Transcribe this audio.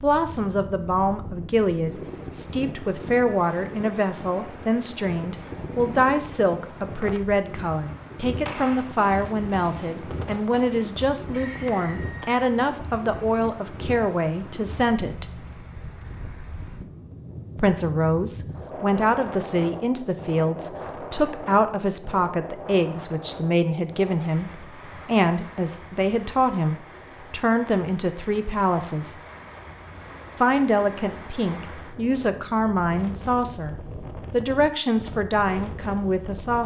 Blossoms of the balm of Gilead, steeped with fair water in a vessel, then strained, will dye silk a pretty red color. Take it from the fire when melted, and when it is just lukewarm, add enough of the oil of caraway to scent it. Prince arose, went out of the city into the fields, took out of his pocket the eggs which the maiden had given him, and, as they had taught him, turned them into 3 palaces. Fine delicate pink, use a carmine saucer. The directions for dyeing come with the saucer.